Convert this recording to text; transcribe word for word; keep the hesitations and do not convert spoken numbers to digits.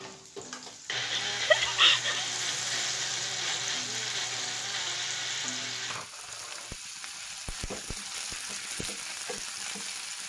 (no speech)